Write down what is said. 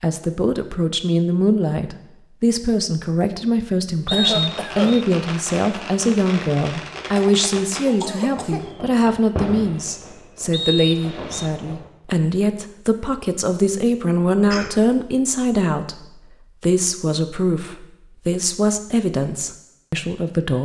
As the boat approached me in the moonlight, this person corrected my first impression and revealed himself as a young girl. "I wish sincerely to help you, but I have not the means," said the lady sadly. And yet the pockets of this apron were now turned inside out. This was a proof. This was evidence of the door.